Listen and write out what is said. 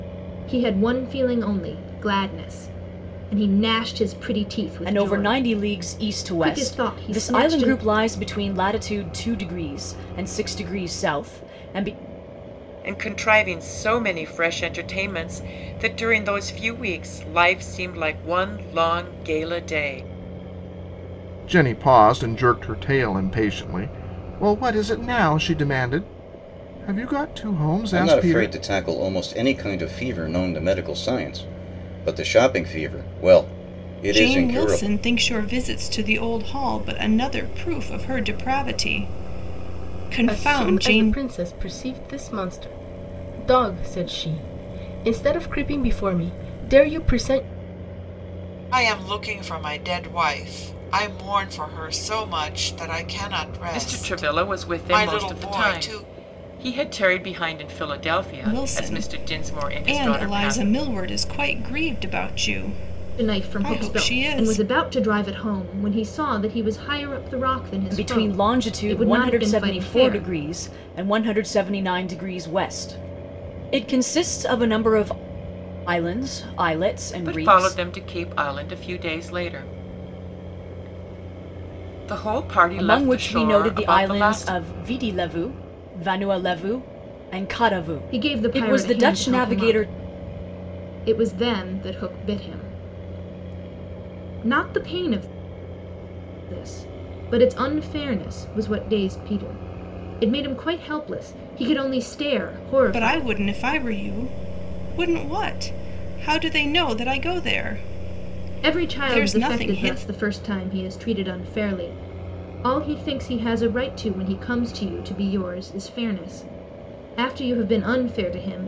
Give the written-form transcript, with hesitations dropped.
He had one feeling only, gladness, and he gnashed his pretty teeth with joy. And over 90 leagues east to west, quick as thought, this island group lies between latitude 2 degrees and 6 degrees south, and contriving so many fresh entertainments that during those few weeks life seemed like one long gala day. Jenny paused and jerked her tail impatiently. "Well, what is it now?" she demanded. "Have you got 2 homes?" asked Peter. I'm not afraid to tackle almost any kind of fever known to medical science. But the shopping fever, well, it is incurable. Jane Wilson thinks your visits to the old hall but another proof of her depravity. Confound Jane. As the princess perceived this monster, "Dog," said she, "instead of creeping before me, dare you present—" "I am looking for my dead wife. I mourn for her so much that I cannot rest." Mr. Travilla was with them most of the time. Too. He had tarried behind in Philadelphia, Wilson, as Mr. Dinsmore and his daughter Eliza Millward is quite grieved about you. A knife from Hook's belt, and was about to drive it home when he saw that he was higher up the rock than his between longitude 174 degrees and 179 degrees west. It consists of a number of islands, islets, and reefs. Followed them to Cape Island a few days later. The whole party among which we noted the islands of Viti-Levu, Vanuatu, and Kadavu. He gave the pirate it was the Dutch navigator. It was then that Hook bit him. Not the pain of this, but its unfairness was what dazed Peter. It made him quite helpless. He could only stare, horrified. "But I wouldn't if I were you." "Wouldn't what? How do they know that I go there?" Every child is affected thus the first time he is treated unfairly. All he thinks he has a right to when he comes to you to be yours is fairness. After you have been unfair to him,